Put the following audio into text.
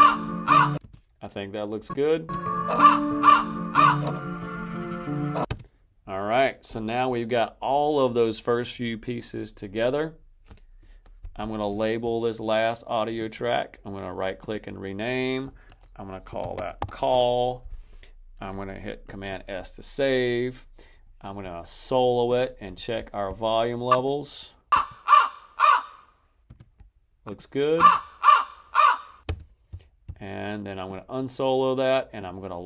I think that looks good. All right, so now we've got all of those first few pieces together. I'm going to label this last audio track. I'm going to right-click and rename. I'm going to call that call. I'm going to hit Command S to save. I'm going to solo it and check our volume levels. Looks good. And then I'm going to unsolo that, and I'm going to